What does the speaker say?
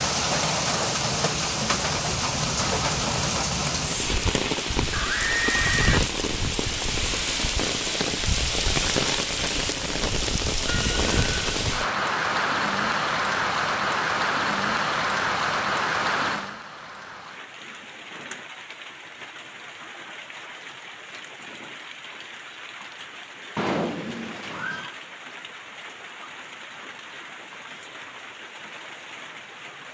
(no speech)